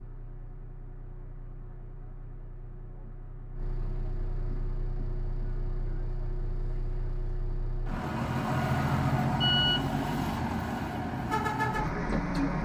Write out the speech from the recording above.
(no speech)